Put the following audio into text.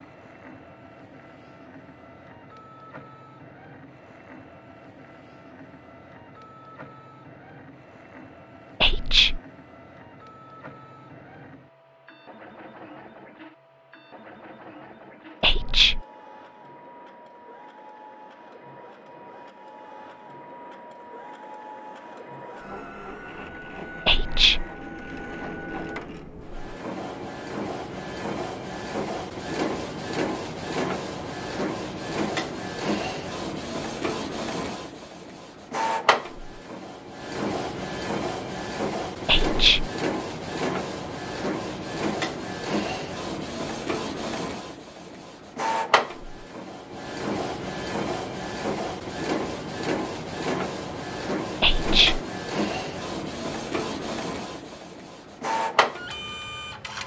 H. H. H. H. H.